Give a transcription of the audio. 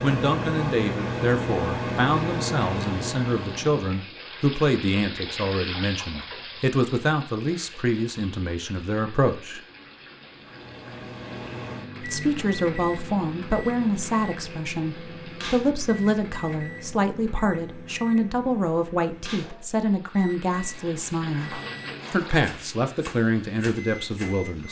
When Duncan and David, therefore, found themselves in the center of the children, who played the antics already mentioned, it was without the least previous intimation of their approach. Its features are well formed, but wearing a sad expression. The lips of livid color, slightly parted, showing a double row of white teeth set in a grim, ghastly smile. Different paths left the clearing to enter the depths of the wilderness.